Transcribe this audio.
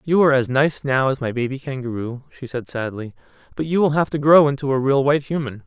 "You are as nice now as my baby kangaroo," she said sadly, "but you will have to grow into a real white human."